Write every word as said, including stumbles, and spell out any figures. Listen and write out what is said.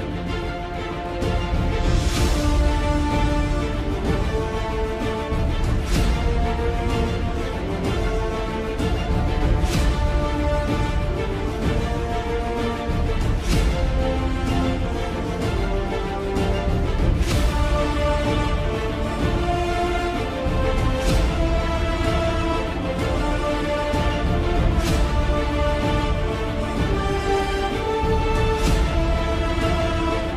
(no speech)